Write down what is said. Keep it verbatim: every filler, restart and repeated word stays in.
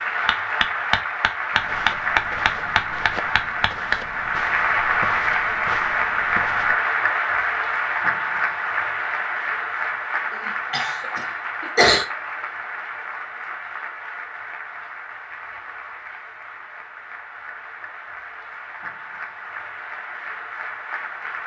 (no speech)